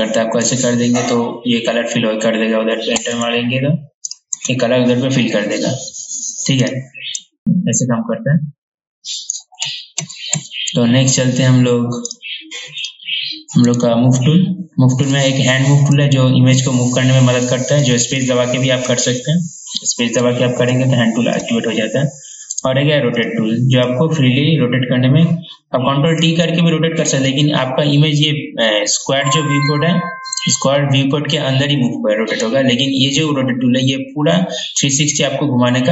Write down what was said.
Tap को ऐसे कर देंगे तो ये कलर फिल कर देगा, उधर पे एंटर मारेंगे तो ये कलर उधर पे फिल कर देगा। ठीक है, ऐसे काम करता है। तो नेक्स्ट चलते हैं हम लोग का मूव टूल में एक हैंड मूव टूल है जो इमेज को मूव करने में मदद करता है, जो स्पेस दबा के भी आप कर सकते हैं। स्पेस दबा के आप करेंगे तो हैंड टूल एक्टिवेट हो जाता है। और एक है रोटेट टूल जो आपको फ्रीली रोटेट करने में, आप कंट्रोल टी करके भी रोटेट कर सकते हैं, लेकिन आपका इमेज ये स्क्वायर जो व्यू पोर्ट है, स्क्वायर व्यू पोर्ट के अंदर ही मूव रोटेट होगा। लेकिन ये जो रोटेट टूल है ये पूरा 360 आपको घुमाने का